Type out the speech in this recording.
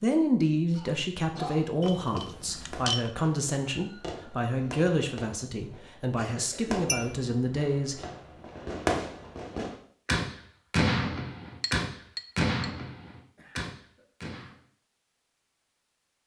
Then indeed does she captivate all hearts, by her condescension, by her girlish vivacity, and by her skipping about as in the days